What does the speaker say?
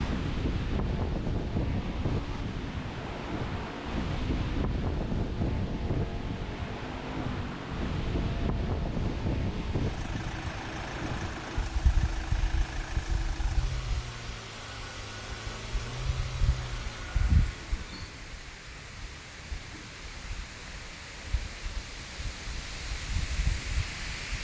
(no speech)